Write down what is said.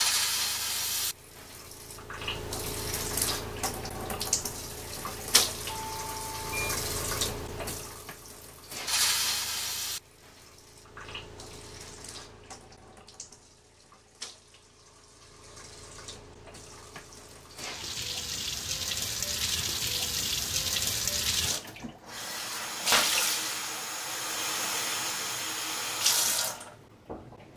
(no speech)